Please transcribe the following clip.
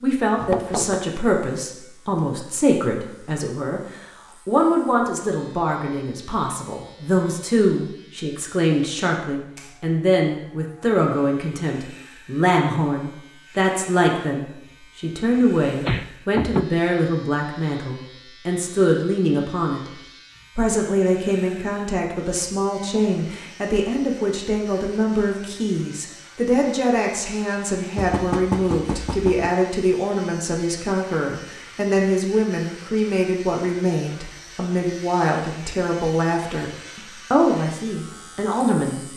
We felt that for such a purpose, almost sacred, as it were, one would want as little bargaining as possible. "Those two," she exclaimed sharply, and then, with thoroughgoing contempt, "Lamhorn! That's like them." She turned away, went to the bare little black mantle, and stood leaning upon it. Presently they came in contact with a small chain, at the end of which dangled a number of keys. The dead Jedak's hands and head were removed to be added to the ornaments of his conqueror, and then his women cremated what remained, amid wild and terrible laughter. "Oh, I see. An alderman.